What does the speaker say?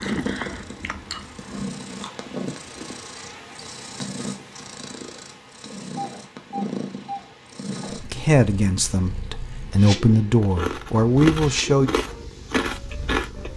Head against them and open the door, or we will show you.